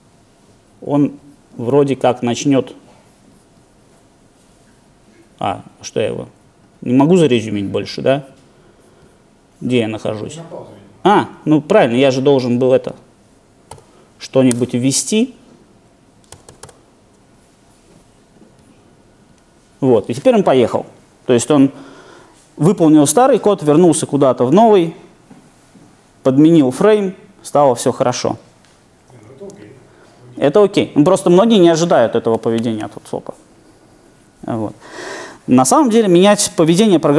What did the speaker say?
он вроде как начнет... что я его... Не могу зарезюмить больше, да? Где я нахожусь? Ну правильно, я же должен был это... что-нибудь ввести. Вот, и теперь он поехал. То есть он выполнил старый код, вернулся куда-то в новый, подменил фрейм, стало все хорошо. Это окей. Просто многие не ожидают этого поведения от WhatsApp. Вот. На самом деле менять поведение программы